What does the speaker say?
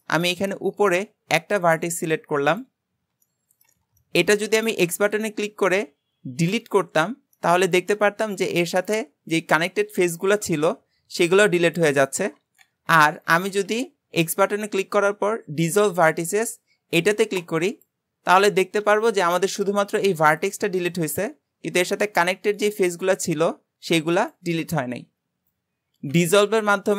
আমি এখানে উপরে একটা ভার্টেক্স সিলেক্ট করলাম। এটা যদি আমি এক্স বাটনে ক্লিক করে ডিলিট করতাম তাহলে দেখতে পারতাম যে এর সাথে যে কানেক্টেড ফেসগুলো ছিল সেগুলো ডিলিট হয়ে যাচ্ছে। আর আমি যদি এক্স বাটনে ক্লিক করার পর ডিসলভ ভার্টিসেস এটাতে ক্লিক করি তাহলে দেখতে পারবো যে আমাদের শুধুমাত্র এই ভার্টেক্সটা ডিলিট হয়েছে, কিন্তু এর সাথে কানেক্টেড যে ফেসগুলো ছিল সেগুলা ডিলিট হয় নাই। ডিসলভের মাধ্যমে